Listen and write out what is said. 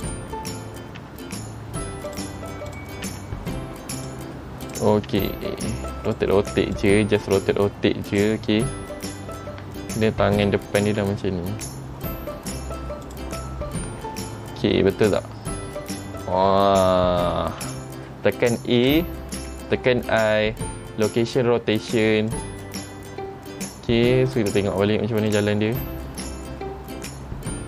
Okey, rotate je, just rotate je. Okey, dia tangan depan dia dah macam ni. Okey, betul tak? Wah, tekan A, tekan I, location rotation. Okey, so kita tengok balik macam mana jalan dia.